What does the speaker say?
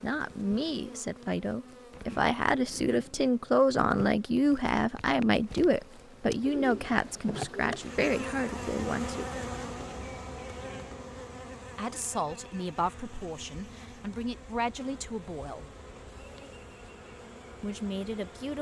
Not me, said Fido. If I had a suit of tin clothes on like you have, I might do it. But you know cats can scratch very hard if they want to. Add salt in the above proportion and bring it gradually to a boil. Which made it a beautiful